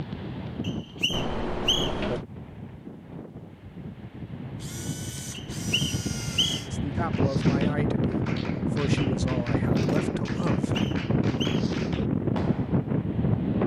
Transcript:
The apple of my eye to me, for she was all I had left to love.